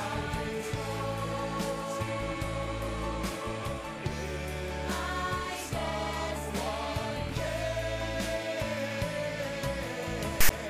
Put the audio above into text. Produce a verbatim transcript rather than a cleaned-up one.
(no speech)